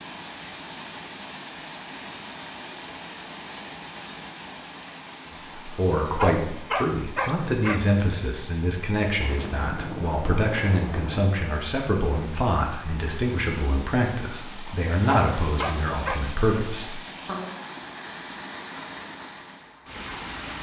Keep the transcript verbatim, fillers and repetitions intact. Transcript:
Or quite true, thought that needs emphasis in this connection is that, while production and consumption are separable in thought and distinguishable in practice, they are not opposed in their ultimate purpose.